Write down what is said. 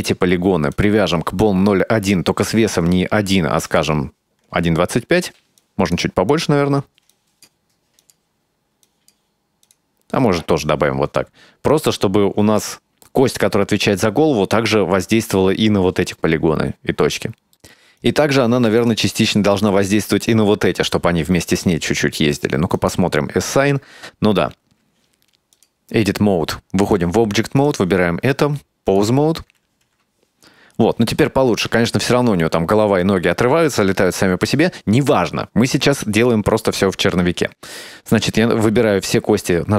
эти полигоны привяжем к Bone 0.1, только с весом не 1, а, скажем, 1.25, можно чуть побольше, наверное. А может, тоже добавим вот так. Просто чтобы у нас кость, которая отвечает за голову, также воздействовала и на вот эти полигоны и точки. И также она, наверное, частично должна воздействовать и на вот эти, чтобы они вместе с ней чуть-чуть ездили. Ну-ка посмотрим. S-Sign. Ну да. Edit Mode. Выходим в Object Mode, выбираем это. Pose Mode. Вот, ну теперь получше. Конечно, все равно у него там голова и ноги отрываются, летают сами по себе. Неважно. Мы сейчас делаем просто все в черновике. Значит, я выбираю все кости,